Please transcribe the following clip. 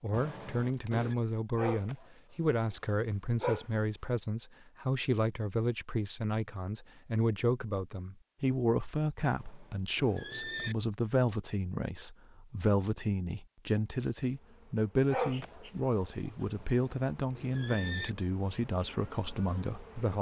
Or, turning to Mademoiselle Bourienne, he would ask her in Princess Mary's presence how she liked our village priests and icons, and would joke about them. He wore a fur cap and shorts, and was of the velveteen race, velvetini. Gentility, nobility, royalty would appeal to that donkey in vain to do what he does for a costermonger. The